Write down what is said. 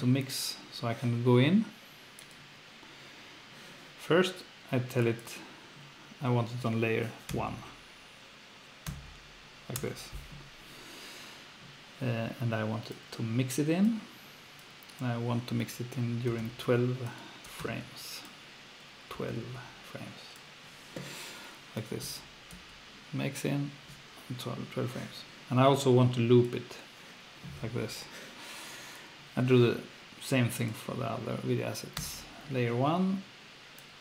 to mix, so I can go in. First I tell it I want it on layer 1, like this, and I want it to mix it in, and I want to mix it in during 12 frames, like this, mix in 12 frames. And I also want to loop it like this. I do the same thing for the other video assets. Layer 1,